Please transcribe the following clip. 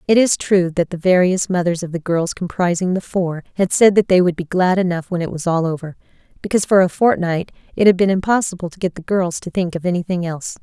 It is true that the various mothers of the girls comprising the 4 had said that they would be glad enough when it was all over, because for a fortnight it had been impossible to get the girls to think of anything else.